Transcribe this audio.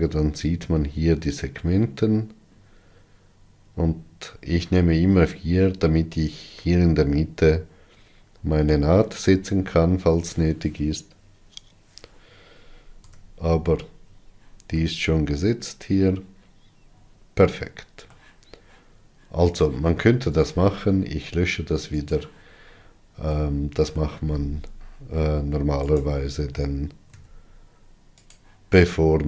Dann sieht man hier die Segmenten und ich nehme immer 4, damit ich hier in der Mitte meine Naht setzen kann, falls nötig ist. Aber die ist schon gesetzt hier. Perfekt. Also man könnte das machen, ich lösche das wieder. Das macht man normalerweise dann, bevor